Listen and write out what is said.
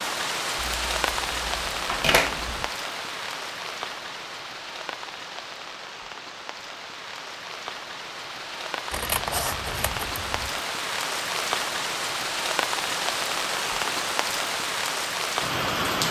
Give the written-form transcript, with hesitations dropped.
(no speech)